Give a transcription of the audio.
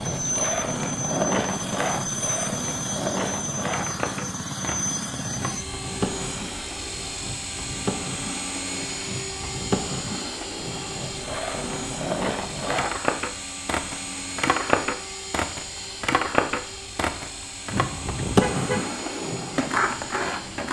(no speech)